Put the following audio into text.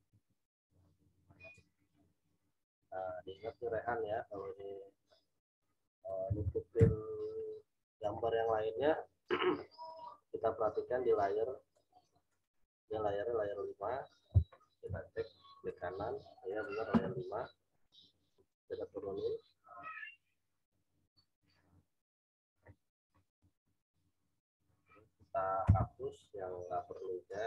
Nah, diingat Rehan ya, kalau ini nutupin gambar yang lainnya, kita perhatikan di layar, ini layarnya layar 5, kita cek di kanan, ya benar layar 5, kita turunin. Kita hapus yang nggak perlu ya.